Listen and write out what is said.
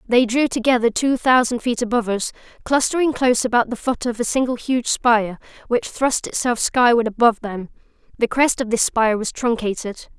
They drew together 2,000 feet above us, clustering close about the foot of a single huge spire, which thrust itself skyward above them. The crest of this spire was truncated,